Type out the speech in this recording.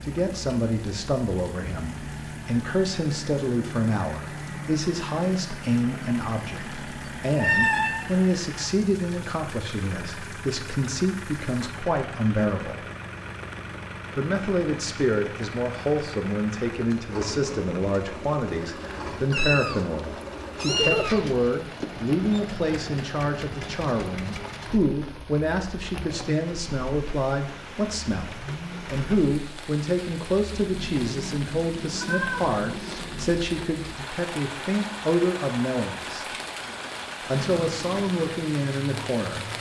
To get somebody to stumble over him and curse him steadily for an hour is his highest aim and object, and when he has succeeded in accomplishing this, his conceit becomes quite unbearable. The methylated spirit is more wholesome when taken into the system in large quantities than paraffin oil. She kept her word, leaving a place in charge of the charwoman, who, when asked if she could stand the smell, replied, "What smell?" and who, when taken close to the cheeses and told to sniff hard, said she could detect a faint odor of melons, until a solemn-looking man in the corner